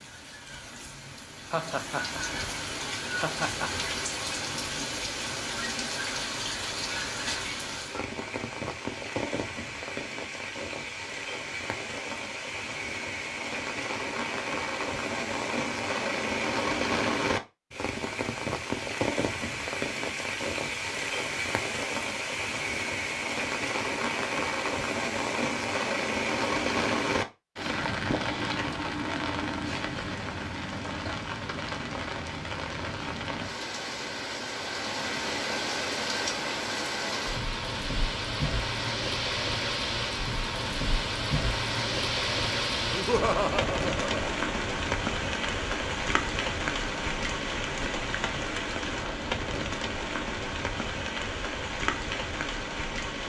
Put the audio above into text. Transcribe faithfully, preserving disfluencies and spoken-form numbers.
(no speech)